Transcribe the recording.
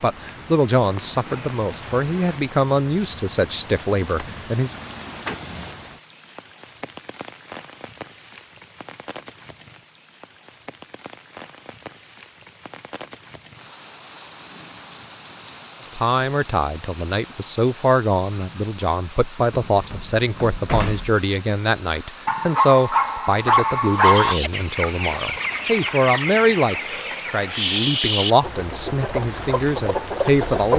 But Little John suffered the most, for he had become unused to such stiff labor, and his time or tide till the night was so far gone that Little John put by the thought of setting forth upon his journey again that night, and so bided at the Blue Boar Inn until the morrow. "Hey for a merry life!" cried he, leaping aloft and snapping his fingers, and "hey for the